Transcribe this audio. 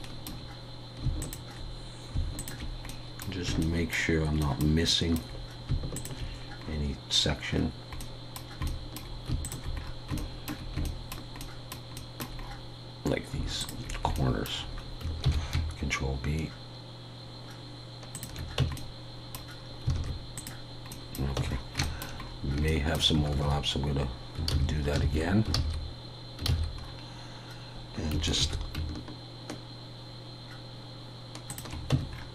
Just make sure I'm not missing any section. Like these corners. Control B. Okay. May have some overlap, so I'm going to do that again. And just